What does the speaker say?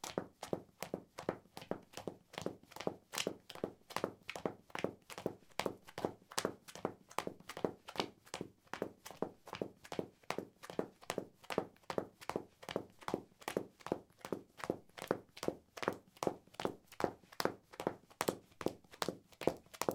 (no speech)